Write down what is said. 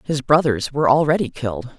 His brothers were already killed.